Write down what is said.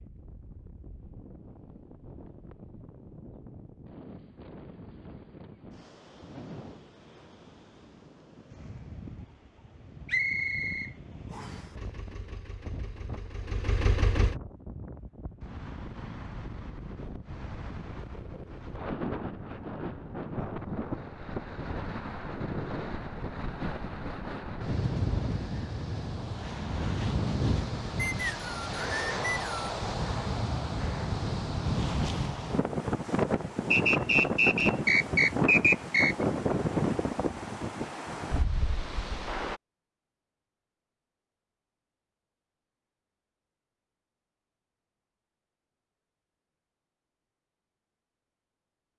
(no speech)